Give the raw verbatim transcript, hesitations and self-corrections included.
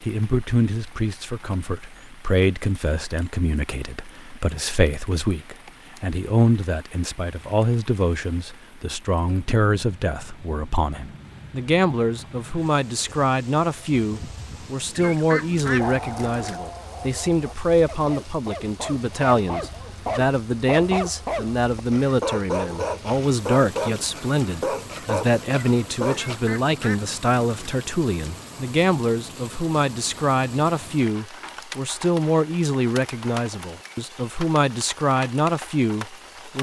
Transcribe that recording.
He importuned his priests for comfort, prayed, confessed, and communicated, but his faith was weak, and he owned that, in spite of all his devotions, the strong terrors of death were upon him. The gamblers, of whom I descried not a few, were still more easily recognizable. They seemed to prey upon the public in two battalions, that of the dandies and that of the military men. All was dark yet splendid, as that ebony to which has been likened the style of Tertullian. The gamblers, of whom I descried not a few, were still more easily recognizable, of whom I descried not a few,